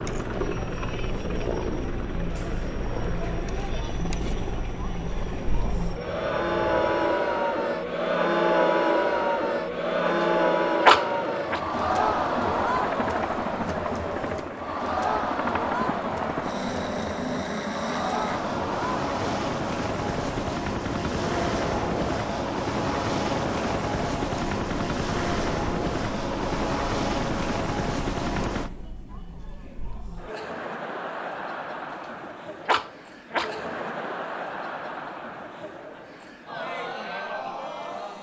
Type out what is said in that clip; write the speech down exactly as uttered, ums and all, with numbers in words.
(no speech)